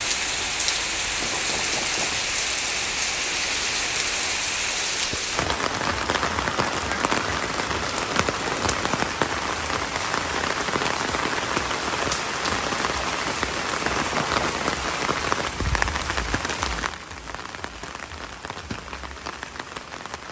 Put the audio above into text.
(no speech)